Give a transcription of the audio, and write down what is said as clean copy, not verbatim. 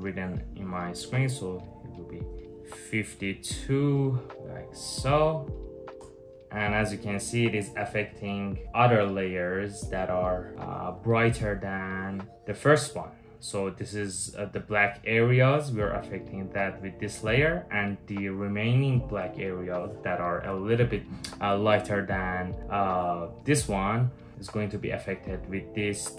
written in my screen, so it will be 52 like so. And as you can see, it is affecting other layers that are brighter than the first one. So this is the black areas, we are affecting that with this layer, and the remaining black areas that are a little bit lighter than this one is going to be affected with this